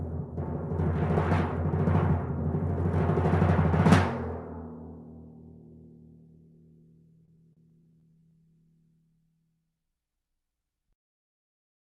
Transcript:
(no speech)